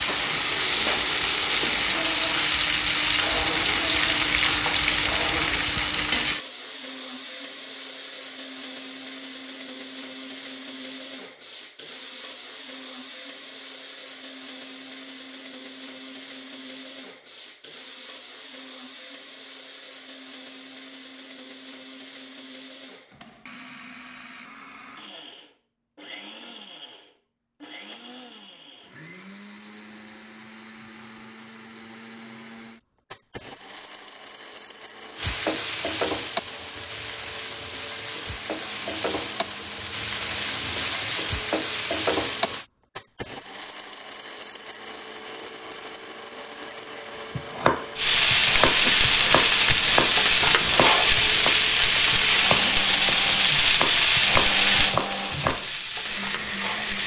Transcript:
(no speech)